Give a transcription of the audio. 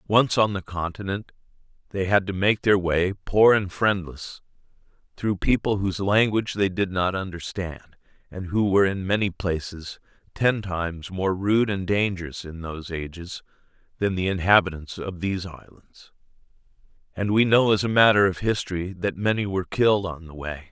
Once on the continent, they had to make their way, poor and friendless, through people whose language they did not understand, and who were in many places 10 times more rude and dangerous in those ages than the inhabitants of these islands. And we know as a matter of history that many were killed on the way.